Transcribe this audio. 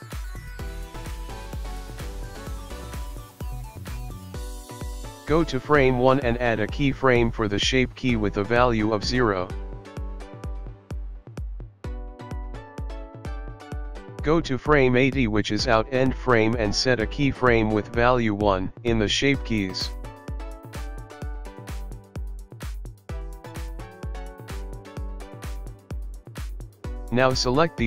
Go to frame 1 and add a keyframe for the shape key with a value of 0. Go to frame 80, which is out end frame, and set a keyframe with value 1 in the shape keys. Now select the